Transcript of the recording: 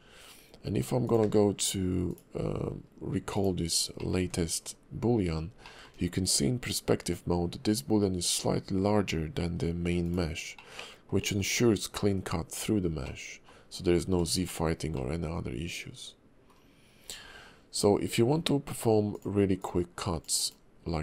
And if I'm gonna go to recall this latest boolean, you can see in perspective mode that this boolean is slightly larger than the main mesh, which ensures clean cut through the mesh, so there is no Z fighting or any other issues. So if you want to perform really quick cuts,